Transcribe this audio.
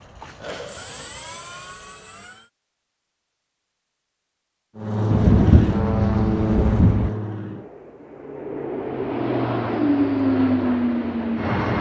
(no speech)